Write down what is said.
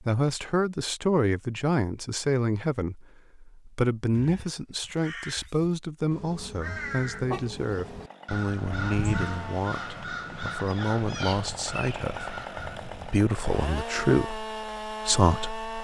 Thou hast heard the story of the giants assailing heaven, but a beneficent strength disposed of them also, as they deserve. Only when need and want are for a moment lost sight of, beautiful and the true sought.